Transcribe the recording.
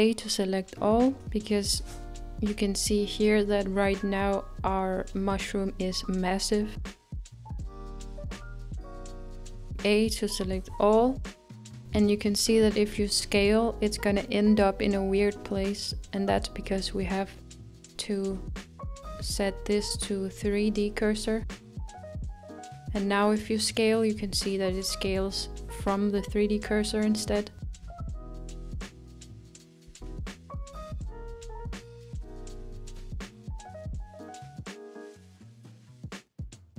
to select all, because you can see here that right now our mushroom is massive. A to select all, and you can see that if you scale, it's gonna end up in a weird place, and that's because we have to set this to 3D cursor. And now if you scale, you can see that it scales from the 3D cursor instead.